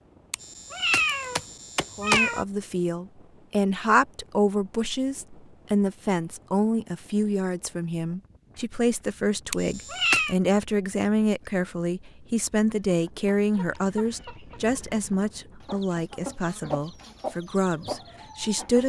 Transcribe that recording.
corner of the field and hopped over bushes and the fence only a few yards from him. She placed the first twig, and after examining it carefully, he spent the day carrying her others just as much alike as possible for grubs. She stood